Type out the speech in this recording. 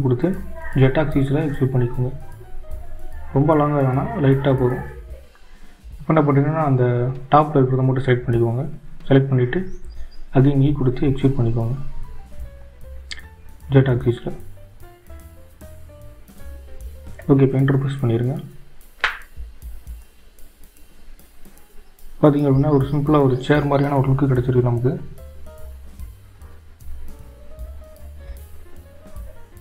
கொடுத்து ஜெட்டாக்ஸ் யூஸில் எக்ஸிக்யூட் பண்ணிக்கோங்க. ரொம்ப லாங்காக வேணால் லைட்டாக போதும். இப்போ என்ன பண்ணுறீங்கன்னா அந்த டாப்பில் இருக்கிறத மட்டும் செலக்ட் பண்ணிக்கோங்க. செலக்ட் பண்ணிவிட்டு அகைன் கொடுத்து எக்ஸிக்யூட் பண்ணிக்கோங்க ஜெட்டாக்ஸ் யூஸில். ஓகே, இப்போ என்டர் ப்ரெஸ் பண்ணிடுங்க. பார்த்திங்க அப்படின்னா ஒரு சிம்பிளாக ஒரு சேர் மாதிரியான ஒரு லுக்கு கிடச்சிருக்கு நமக்கு.